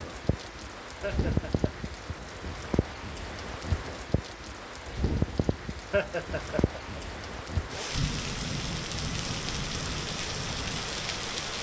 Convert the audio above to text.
(no speech)